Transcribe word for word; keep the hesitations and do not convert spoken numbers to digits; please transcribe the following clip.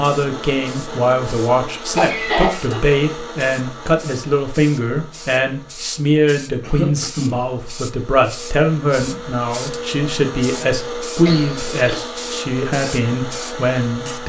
other games while the watch slept, took the bait and cut his little finger and smeared the queen's mouth with the blood, telling her now she should be as grieved as she had been when